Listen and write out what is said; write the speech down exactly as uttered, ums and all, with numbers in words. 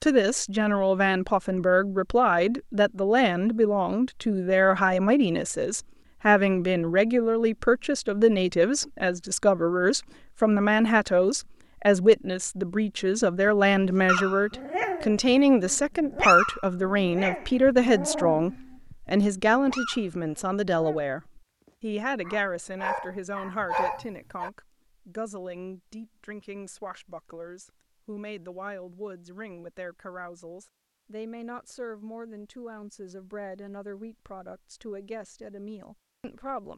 To this General Van Poffenburgh replied that the land belonged to their High Mightinesses, having been regularly purchased of the natives, as discoverers, from the Manhattoes, as witness the breaches of their land measurer containing the second part of the reign of Peter the Headstrong, and his gallant achievements on the Delaware. He had a garrison after his own heart at Tinnekonk, guzzling, deep-drinking swashbucklers, who made the wild woods ring with their carousals. They may not serve more than two ounces of bread and other wheat products to a guest at a meal. Problem.